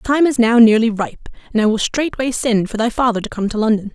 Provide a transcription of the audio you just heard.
Time is now nearly ripe, and I will straightway send for thy father to come to London.